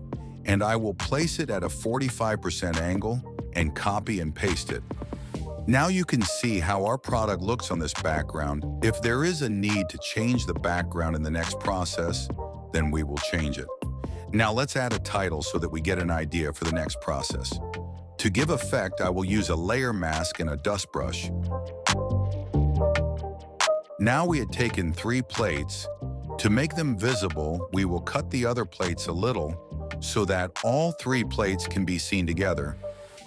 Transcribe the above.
And I will place it at a 45% angle and copy and paste it. Now you can see how our product looks on this background. If there is a need to change the background in the next process, then we will change it. Now let's add a title so that we get an idea for the next process. To give effect, I will use a layer mask and a dust brush. Now we had taken 3 plates. To make them visible, we will cut the other plates a little so that all 3 plates can be seen together.